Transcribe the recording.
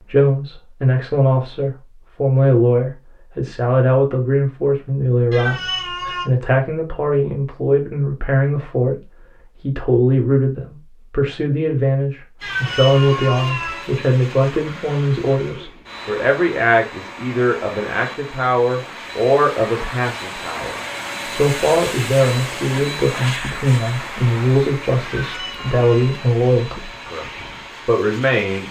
Jones, an excellent officer, formerly a lawyer, had sallied out with the reinforcement newly arrived, and attacking the party employed in repairing the fort, he totally routed them, pursued the advantage, and fell in with the army, which had neglected Foreman's orders. For every act is either of an active power or of a passive power. So far is there a mysterious difference between them in the rules of justice, fidelity, and loyalty. But remain